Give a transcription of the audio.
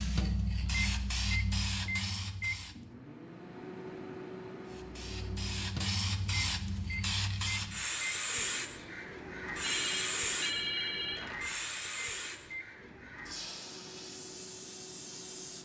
(no speech)